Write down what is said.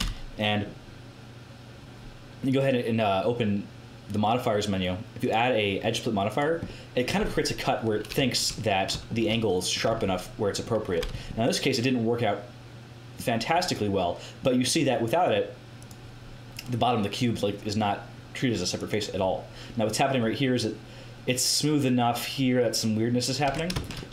And you go ahead and open the modifiers menu. If you add a edge split modifier, it kind of creates a cut where it thinks that the angle is sharp enough where it's appropriate. Now in this case, it didn't work out fantastically well, but you see that without it, the bottom of the cube is not treated as a separate face at all. Now what's happening right here is that it's smooth enough here that some weirdness is happening.